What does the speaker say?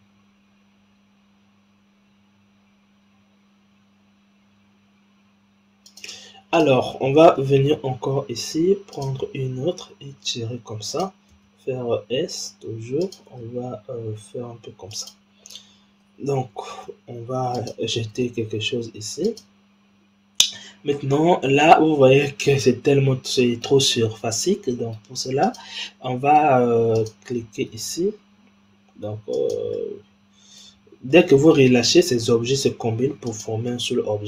Alors, on va venir encore ici, prendre une autre et tirer comme ça. Faire S, toujours, on va faire un peu comme ça. Donc, on va jeter quelque chose ici. Maintenant, là, vous voyez que c'est trop surfacique. Donc, pour cela, on va cliquer ici. Donc, dès que vous relâchez, ces objets se combinent pour former un seul objet.